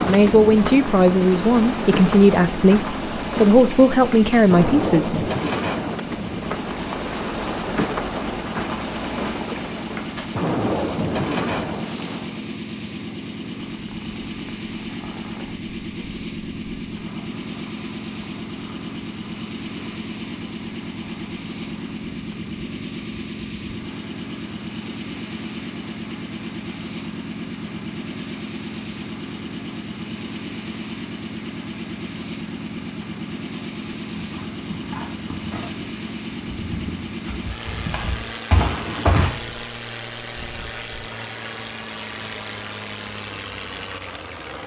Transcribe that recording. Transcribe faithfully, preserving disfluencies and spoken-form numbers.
May as well win two prizes as one, he continued affably, but the horse will help me carry my pieces.